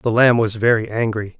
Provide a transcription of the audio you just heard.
The lamb was very angry.